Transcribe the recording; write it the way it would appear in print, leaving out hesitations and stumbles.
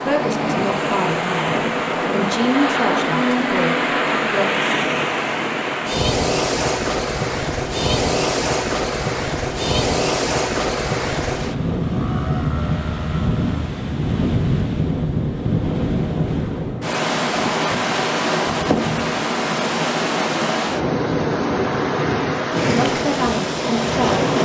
Fergus was not far behind, and Jean trudged after both.